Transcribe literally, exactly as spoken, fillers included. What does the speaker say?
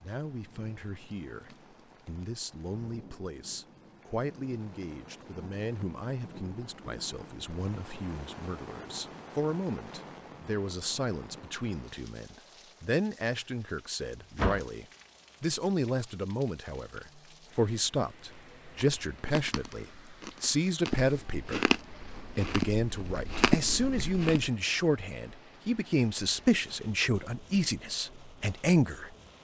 Now we find her here, in this lonely place, quietly engaged with a man whom I have convinced myself is one of Hume's murderers. For a moment, there was a silence between the two men. Then Ashton-Kirk said, dryly. This only lasted a moment, however, for he stopped, gestured passionately, seized a pad of paper, and began to write. As soon as you mentioned shorthand, he became suspicious and showed uneasiness and anger.